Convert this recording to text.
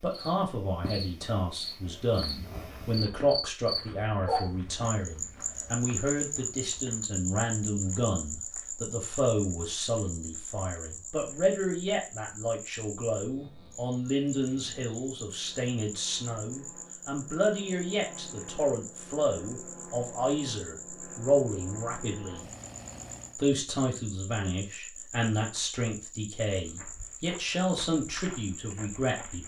But half of our heavy task was done when the clock struck the hour for retiring, and we heard the distant and random gun that the foe was sullenly firing. But redder yet that light shall glow on Linden's hills of stained snow, and bloodier yet the torrent flow of Iser rolling rapidly. Those titles vanish, and that strength decay, yet shall some tribute of regret be